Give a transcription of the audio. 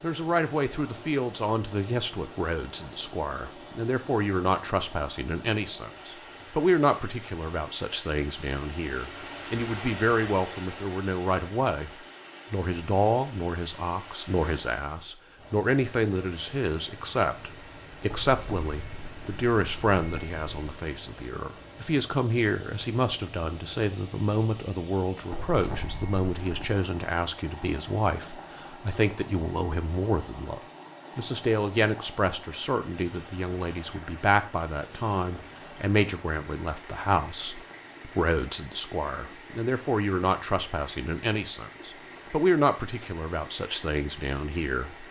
There's a right-of-way through the fields onto the Yestwick roads in the square, and therefore you are not trespassing in any sense. But we are not particular about such things down here, and you would be very welcome if there were no right-of-way, nor his dog, nor his ox, nor his ass, nor anything that is his except Willie, the dearest friend that he has on the face of the earth. If he has come here, as he must have done, to say that the moment of the world's reproach is the moment he has chosen to ask you to be his wife, I think that you will owe him more than love. Mrs. Dale again expressed her certainty that the young ladies would be back by that time, and Major Grantly left the house, Rhodes and the squire, and therefore you are not trespassing in any sense. But we are not particular about such things down here,